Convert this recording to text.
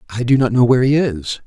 I do not know where he is.